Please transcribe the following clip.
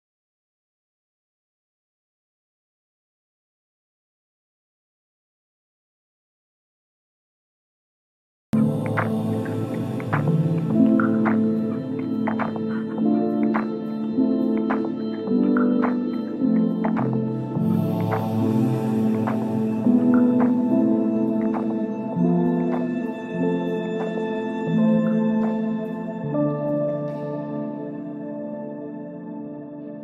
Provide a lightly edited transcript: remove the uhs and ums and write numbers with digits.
(no speech)